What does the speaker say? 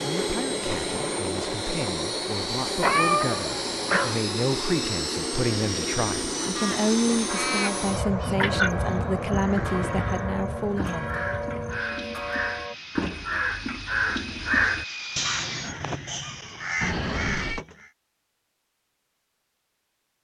when the pirate captain and his companions were brought before the governor, he made no pretense of putting them to trial. I can only describe my sensations under the calamities that had now fallen on me.